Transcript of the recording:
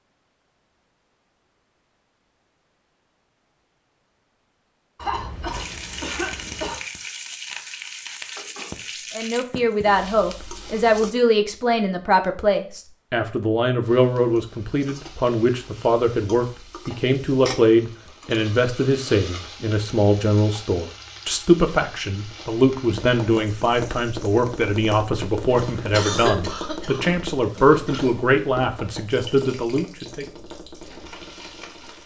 And no fear without hope, as I will duly explain in the proper place. After the line of railroad was completed, upon which the father had worked, he came to Laclede and invested his savings in a small general store. Stupefaction, the Luke was then doing 5 times the work that any officer before him had ever done. The Chancellor burst into a great laugh and suggested that the Luke should take...